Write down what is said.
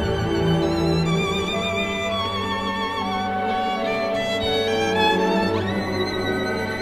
(no speech)